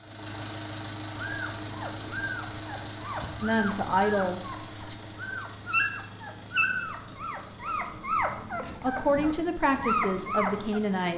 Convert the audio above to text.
them to idols. According to the practices of the Canaanites.